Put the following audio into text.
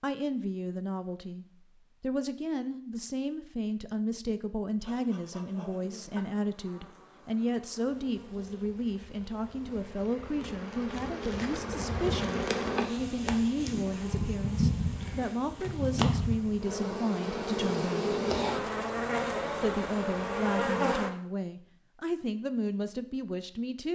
I envy you the novelty." There was again the same faint, unmistakable antagonism in voice and attitude, and yet so deep was the relief in talking to a fellow creature who hadn't the least suspicion of anything unusual in his appearance, that Lawford was extremely disinclined to turn back. Said the other, laughing and turning away, "I think the moon must have bewitched me too.